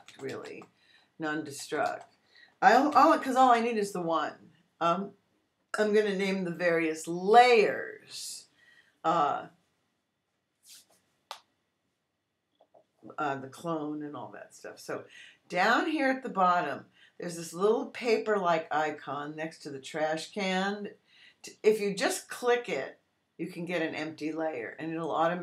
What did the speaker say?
really. Non-destruct. Because all I need is the one. I'm going to name the various layers. The clone and all that stuff. So down here at the bottom, there's this little paper-like icon next to the trash can. If you just click it, you can get an empty layer, and it'll automatically